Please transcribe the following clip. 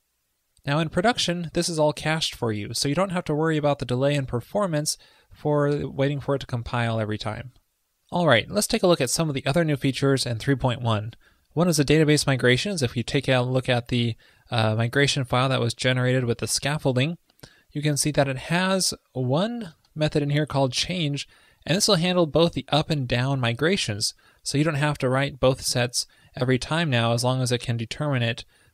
Now in production, this is all cached for you, so you don't have to worry about the delay in performance for waiting for it to compile every time. Alright, let's take a look at some of the other new features in 3.1. One is the database migrations. If you take a look at the migration file that was generated with the scaffolding, you can see that it has one method in here called change, and this will handle both the up and down migrations. So you don't have to write both sets every time now, as long as it can determine it